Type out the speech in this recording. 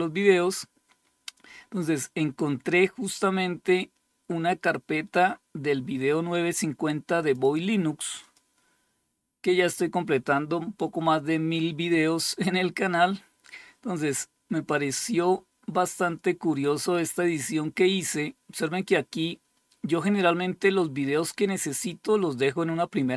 los videos. Entonces encontré justamente una carpeta del video 950 de Boy Linux, que ya estoy completando un poco más de 1000 videos en el canal. Entonces me pareció bastante curioso esta edición que hice. Observen que aquí yo generalmente los videos que necesito los dejo en una primera